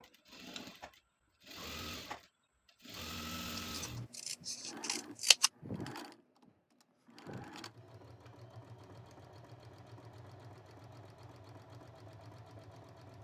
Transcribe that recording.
(no speech)